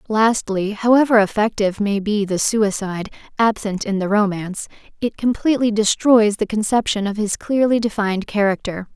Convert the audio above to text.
Lastly, however effective may be the suicide absent in the romance, it completely destroys the conception of his clearly defined character.